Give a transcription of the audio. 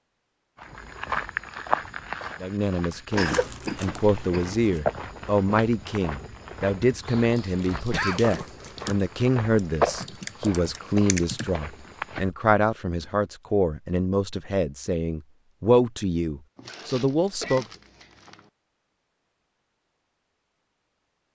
Magnanimous king, and quoth the Wazir, O mighty king, thou didst command him be put to death. When the king heard this, he was clean distraught, and cried out from his heart's core and inmost of head, saying, Woe to you! So the wolf spoke